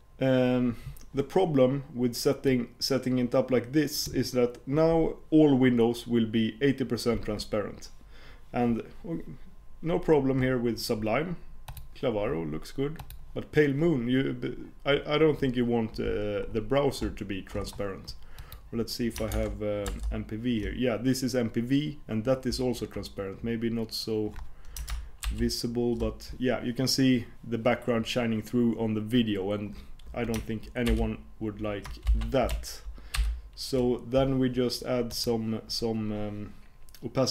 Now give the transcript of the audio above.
The problem with setting it up like this is that now all windows will be 80% transparent. And no problem here with Sublime. Clavaro looks good. But Pale Moon, I don't think you want the browser to be transparent. Let's see if I have MPV here. Yeah, this is MPV, and that is also transparent. Maybe not so visible, but yeah, you can see the background shining through on the video, and I don't think anyone would like that. So then we just add some opacity